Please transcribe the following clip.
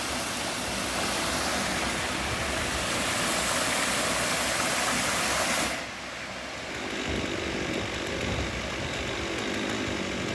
(no speech)